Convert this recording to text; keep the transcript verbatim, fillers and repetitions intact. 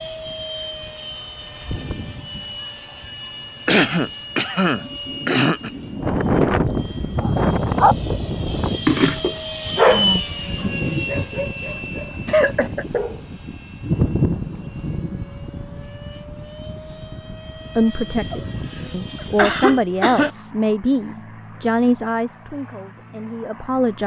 Unprotected, or somebody else, maybe. Johnny's eyes twinkled and he apologized.